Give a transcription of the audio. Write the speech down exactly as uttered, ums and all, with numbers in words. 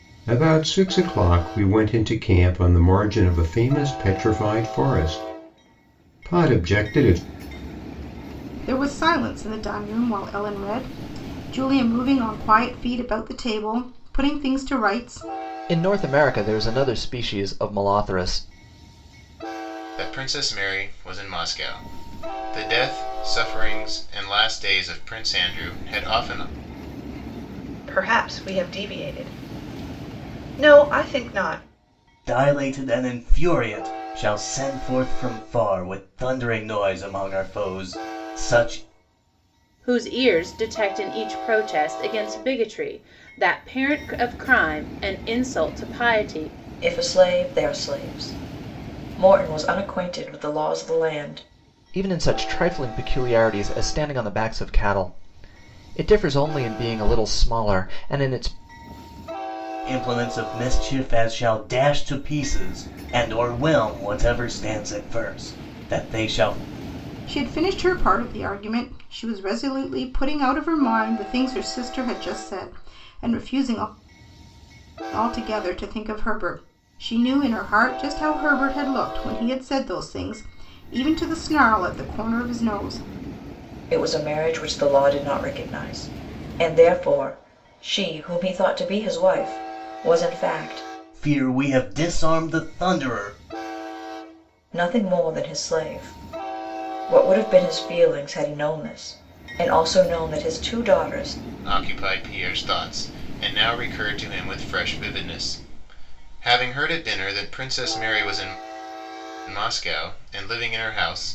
About six o'clock we went into camp on the margin of a famous petrified forest. Pod objected if... There was silence in the dining room while Ellen read, Julia moving on quiet feet about the table, putting things to rights. In North America there is another species of Molothrus. That Princess Mary was in Moscow. The death, sufferings, and last days of Prince Andrew had often... Perhaps we have deviated. No, I think not. Dilated and infuriate, shall send forth from far with thundering noise among our foes, such... whose ears detect in each protest against bigotry, that parent of crime and insult to piety. If a slave, they are slaves. Morton was unacquainted with the laws of the land. Even in such trifling peculiarities as standing on the backs of cattle. It differs only in being a little smaller, and in its implements of mischief as shall dash to pieces, and or whelm whatever stands at first, that they shall... She had finished her part of the argument. She was resolutely putting out of her mind the things her sister had just said, and refusing altogether to think of Herbert. She knew in her heart just how Herbert had looked when he had said those things, even to the snarl at the corner of his nose. It was a marriage which the law did not recognize, and therefore she, whom he thought to be his wife, was in fact... Fear we have disarmed the Thunderer. Nothing more than his slave. What would have been his feelings had he known this, and also known that his two daughters... occupied Pierre's thoughts, and now recurred to him with fresh vividness. Having heard at dinner that Princess Mary was in Moscow, and living in her house,